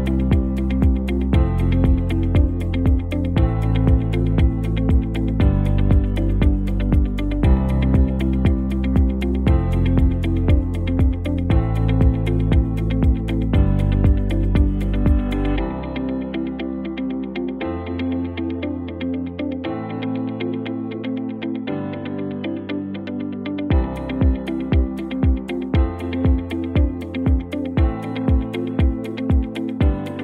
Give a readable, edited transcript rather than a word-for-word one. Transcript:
(no speech)